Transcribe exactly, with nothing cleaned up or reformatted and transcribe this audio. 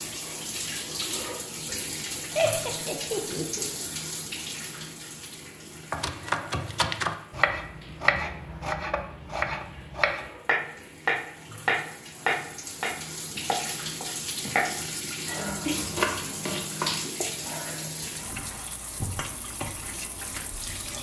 (no speech)